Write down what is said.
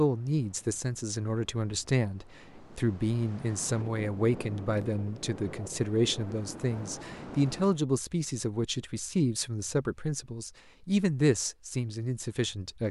soul needs the senses in order to understand, through being in some way awakened by them to the consideration of those things, the intelligible species of which it receives from the separate principles, even this seems an insufficient